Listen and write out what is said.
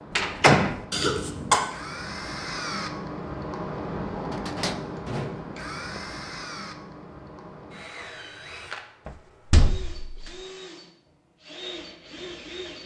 (no speech)